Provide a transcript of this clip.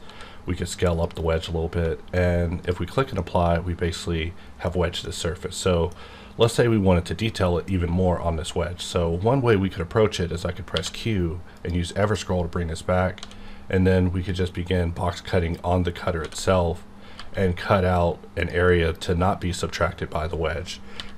we can scale up the wedge a little bit, and if we click and apply, we basically have wedged the surface. So let's say we wanted to detail it even more on this wedge. So one way we could approach it is I could press Q and use Everscroll to bring this back, and then we could just begin box cutting on the cutter itself and cut out an area to not be subtracted by the wedge.